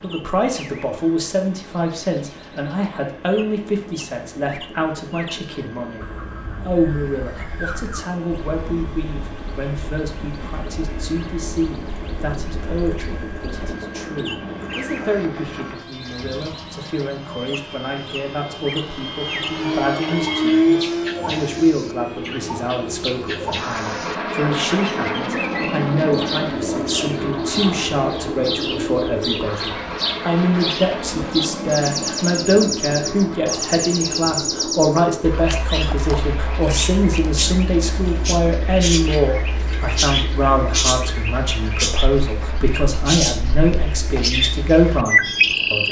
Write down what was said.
But the price of the bottle was 75 cents and I had only 50 cents left out of my chicken money. Oh Marilla, what a tangled web we weave when first we practice to deceive. That is poetry, but it is true. Is it very wicked of me, Marilla, to feel encouraged when I hear that other people have been bad and mischievous? I was real glad when Mrs. Allan spoke up for Anne, for if she hadn't, I know I'd have said something too sharp to Rachel before everybody. I'm in the depths of despair and I don't care who gets head in class or writes the best composition or sings in the Sunday school choir anymore. I found it rather hard to imagine the proposal because I had no experience to go by.